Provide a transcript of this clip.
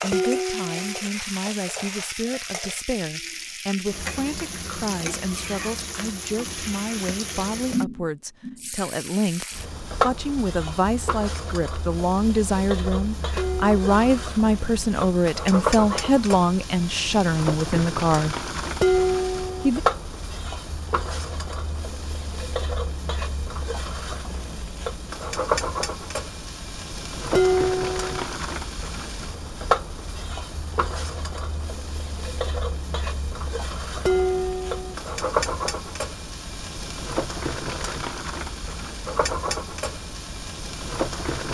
In good time came to my rescue the spirit of despair, and with frantic cries and struggles I jerked my way bodily upwards, till at length, clutching with a vice-like grip the long-desired room, I writhed my person over it and fell headlong and shuddering within the car.